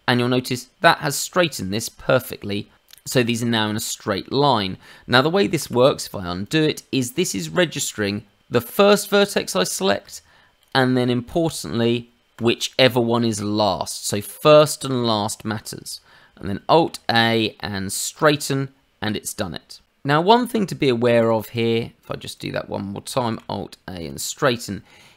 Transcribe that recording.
And you'll notice that has straightened this perfectly. So these are now in a straight line. Now the way this works, if I undo it, is this is registering the first vertex I select, and then importantly, whichever one is last. So first and last matters. And then Alt-A and straighten, and it's done it. Now one thing to be aware of here, if I just do that one more time, Alt-A and straighten,